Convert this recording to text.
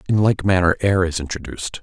In like manner, air is introduced.